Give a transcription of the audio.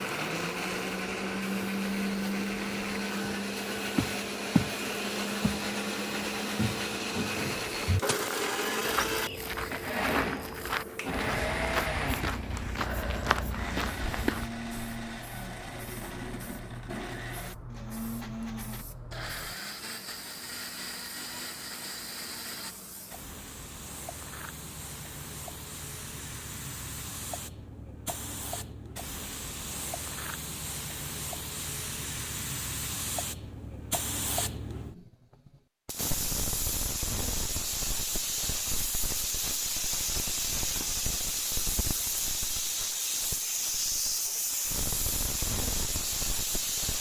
(no speech)